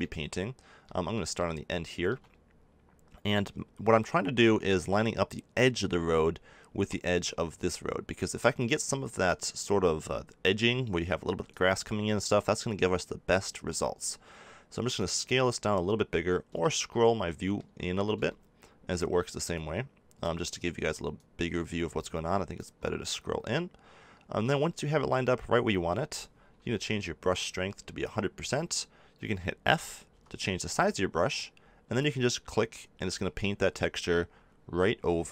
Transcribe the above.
be painting. I'm going to start on the end here. And what I'm trying to do is lining up the edge of the road with the edge of this road, because if I can get some of that sort of edging where you have a little bit of grass coming in and stuff, that's going to give us the best results. So I'm just going to scale this down a little bit bigger, or scroll my view in a little bit, as it works the same way, just to give you guys a little bigger view of what's going on. I think it's better to scroll in. And then once you have it lined up right where you want it, you're going to change your brush strength to be 100%. You can hit F to change the size of your brush, and then you can just click, and it's going to paint that texture right over